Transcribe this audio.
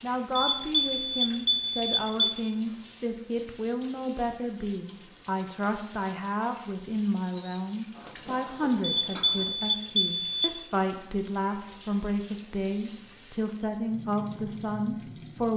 "Now God be with him," said our king, "Sith it will no better be. I trust I have within my realm 500 as good as he." This fight did last from break of day Till setting of the sun. For